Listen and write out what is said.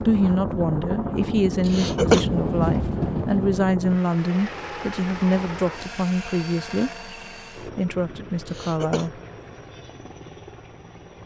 Do you not wonder, if he is in this position of life, and resides in London, that you have never dropped upon him previously?" interrupted Mr. Carlyle.